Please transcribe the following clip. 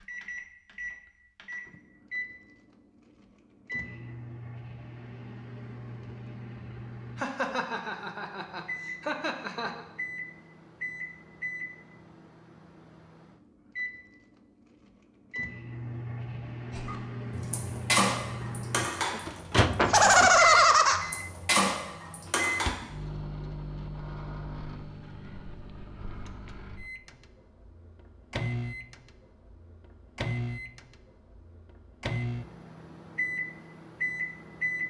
(no speech)